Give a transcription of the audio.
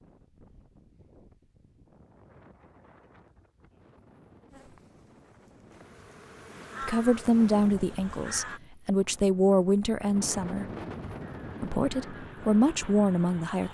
Covered them down to the ankles, and which they wore winter and summer. Reported were much worn among the higher